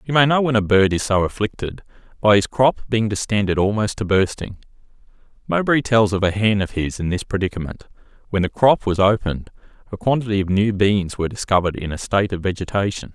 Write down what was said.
You may know when a bird is so afflicted by his crop being distended almost to bursting. Mowbray tells of a hen of his in this predicament. When the crop was opened, a quantity of new beans were discovered in a state of vegetation.